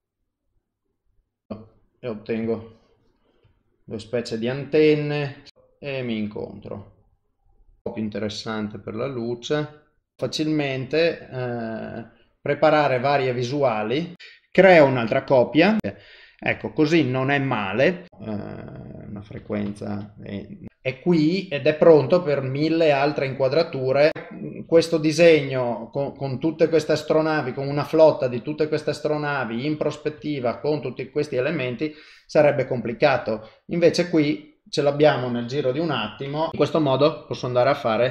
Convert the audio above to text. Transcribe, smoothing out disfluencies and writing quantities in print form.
e ottengo due specie di antenne e mi incontro. Un po' più interessante per la luce. Facilmente preparare varie visuali. Creo un'altra copia. Ecco, così non è male. Una frequenza è qui ed è pronto per 1000 altre inquadrature. Questo disegno con tutte queste astronavi, con una flotta di tutte queste astronavi in prospettiva con tutti questi elementi sarebbe complicato. Invece qui ce l'abbiamo nel giro di un attimo. In questo modo posso andare a fare